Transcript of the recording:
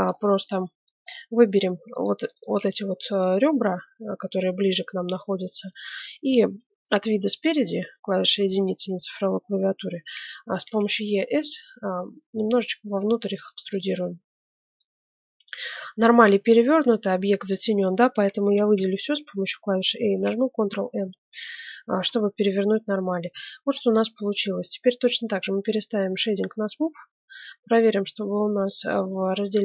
просто выберем вот эти вот ребра, которые ближе к нам находятся, и от вида спереди, клавиша единицы на цифровой клавиатуре, с помощью ES немножечко вовнутрь их экструдируем. Нормали перевернуто, объект затенен, да, поэтому я выделю все с помощью клавиши A и нажму Ctrl-N, чтобы перевернуть нормали. Вот что у нас получилось. Теперь точно так же мы переставим шейдинг на Smooth, проверим, чтобы у нас в разделе